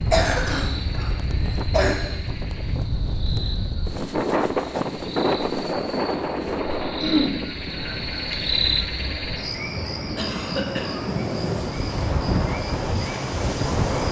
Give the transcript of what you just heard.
(no speech)